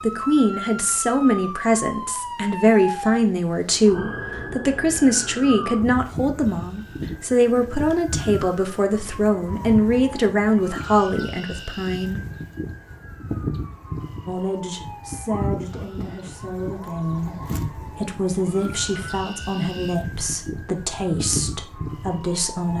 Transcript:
The Queen had so many presents, and very fine they were too, that the Christmas tree could not hold them all, so they were put on a table before the throne and wreathed around with holly and with pine. Knowledge surged into her soul again. It was as if she felt on her lips the taste of dishonor.